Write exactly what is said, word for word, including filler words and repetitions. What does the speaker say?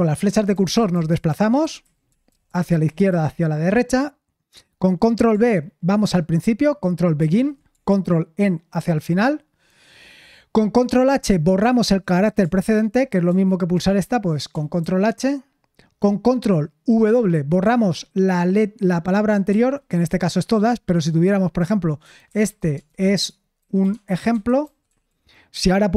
Con las flechas de cursor nos desplazamos hacia la izquierda, hacia la derecha. Con control B vamos al principio, control begin, control end hacia el final. Con control H borramos el carácter precedente, que es lo mismo que pulsar esta, pues con control H. Con control W borramos la, la palabra anterior, que en este caso es todas, pero si tuviéramos, por ejemplo, este es un ejemplo. Si ahora